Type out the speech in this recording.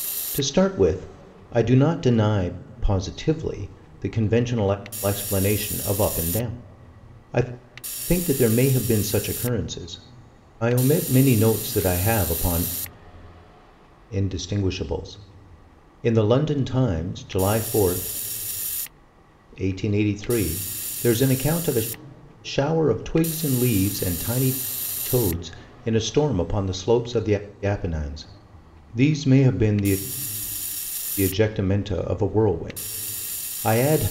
To start with, I do not deny positively the conventional explanation of up and down. I think that there may have been such occurrences. I omit many notes that I have upon indistinguishables. In the London Times, July 4th, 1883, there's an account of a shower of twigs and leaves and tiny toads in a storm upon the slopes of the Apennines. These may have been the ejectamenta of a whirlwind. I add,